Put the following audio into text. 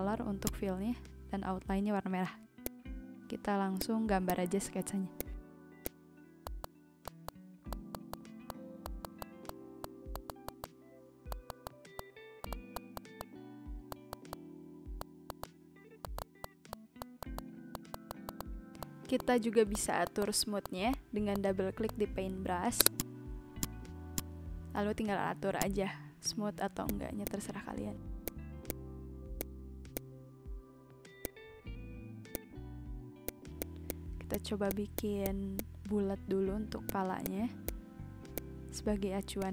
color untuk fillnya, dan outline-nya warna merah. Kita langsung gambar aja sketsanya. Kita juga bisa atur smooth-nya dengan double klik di paintbrush. Lalu tinggal atur aja smooth atau enggaknya, terserah kalian. Kita coba bikin bulat dulu untuk palanya sebagai acuan.